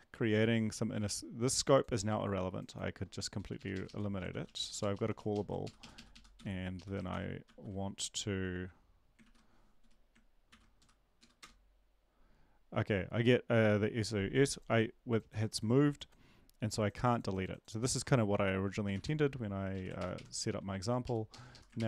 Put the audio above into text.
creating some inner... This scope is now irrelevant. I could just completely eliminate it. So I've got a callable, and then I want to... Okay, I get the SOS. It's moved, and so I can't delete it. So this is kind of what I originally intended when I set up my example.